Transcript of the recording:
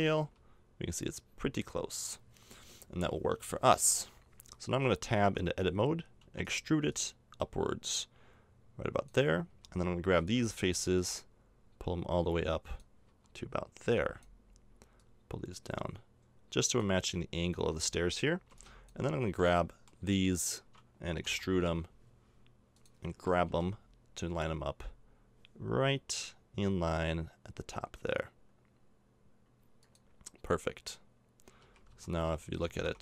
we can see it's pretty close, and that will work for us. So now I'm going to tab into edit mode, extrude it upwards, right about there, and then I'm going to grab these faces, pull them all the way up to about there. Pull these down just so we're matching the angle of the stairs here, and then I'm going to grab these and extrude them and grab them to line them up right in line at the top there. Perfect. So now if you look at it